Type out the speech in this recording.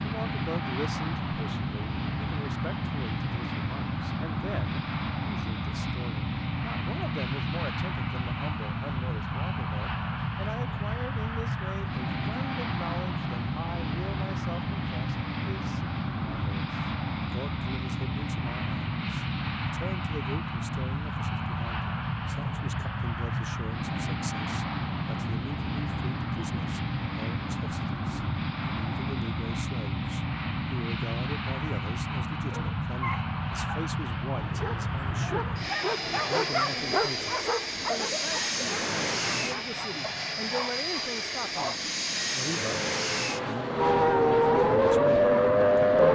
Walkerbug listened patiently, even respectfully to these remarks, and then resumed his story. Not one of them was more attentive than the humble, unnoticed Walkerbug, and I acquired in this way a fund of knowledge that I will myself confess is marvelous. Thoughtful of his hindrance in our hands, he turned to the group of staring officers behind him. Such was Captain Blood's assurance of success that he immediately freed the prisoners held as hostages, and even the Negro slaves, who were regarded by the others as legitimate plunder. His face was white and his hands shook. He held them out in protest. The city, and don't let anything stop you.